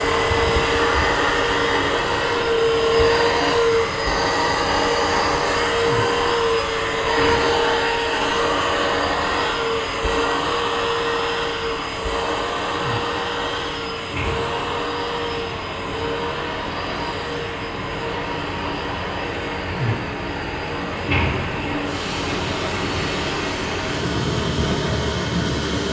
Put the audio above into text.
(no speech)